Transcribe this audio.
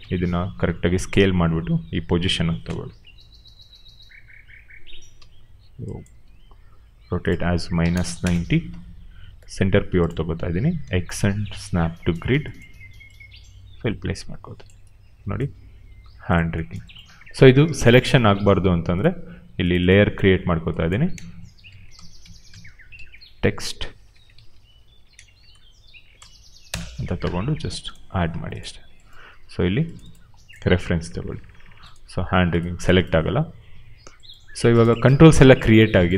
ಇದನ್ನು ಕರೆಕ್ಟಾಗಿ ಸ್ಕೇಲ್ ಮಾಡಿಬಿಟ್ಟು ಈ ಪೊಸಿಷನಿಗೆ ತಗೊಳ್ಳಿ. Rotate as -90. ಸೆಂಟರ್ ಪಿವಟ್ ತೊಗೋತಾ ಇದ್ದೀನಿ. Accent snap to grid. So ಇಲ್ಲಿ ಪ್ಲೇಸ್ ಮಾಡ್ಕೋತೀನಿ ನೋಡಿ, ಹ್ಯಾಂಡ್ ರಿಗ್ಗಿಂಗ್. ಸೊ ಇದು ಸೆಲೆಕ್ಷನ್ ಆಗಬಾರ್ದು ಅಂತಂದರೆ ಇಲ್ಲಿ ಲೇಯರ್ ಕ್ರಿಯೇಟ್ ಮಾಡ್ಕೋತಾ ಇದ್ದೀನಿ. ಟೆಕ್ಸ್ಟ್ ಅಂತ ತಗೊಂಡು ಜಸ್ಟ್ ಆ್ಯಡ್ ಮಾಡಿ ಅಷ್ಟೇ. ಸೊ ಇಲ್ಲಿ ರೆಫರೆನ್ಸ್ ತಗೊಳ್ಳಿ. ಸೊ ಹ್ಯಾಂಡ್ ರಿಗ್ಗಿಂಗ್ ಸೆಲೆಕ್ಟ್ ಆಗಲ್ಲ. ಸೊ ಇವಾಗ ಕಂಟ್ರೋಲ್ಸ್ ಎಲ್ಲ ಕ್ರಿಯೇಟ್ ಆಗಿದೆ.